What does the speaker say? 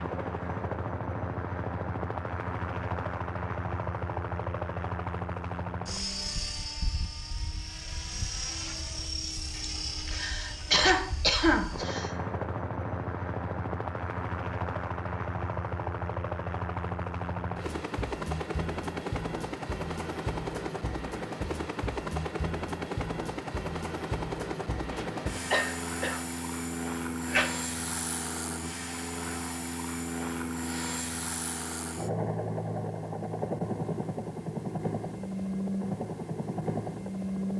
(no speech)